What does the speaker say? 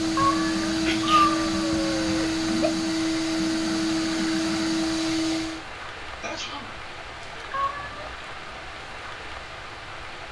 (no speech)